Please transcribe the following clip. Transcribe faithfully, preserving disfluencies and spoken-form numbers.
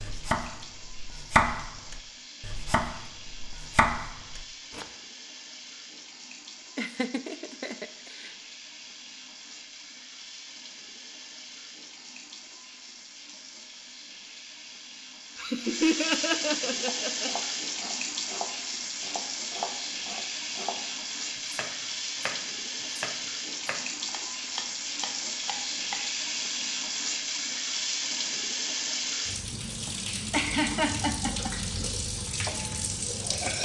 Ha ha ha.